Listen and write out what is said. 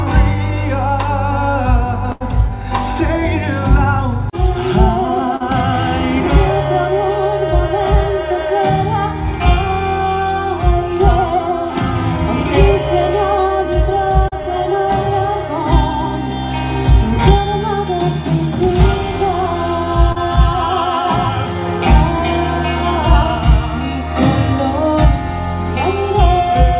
(no speech)